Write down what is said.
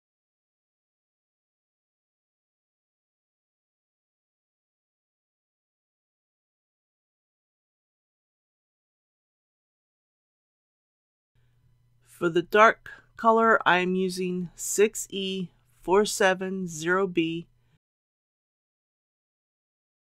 For the dark color, I am using 6E470B.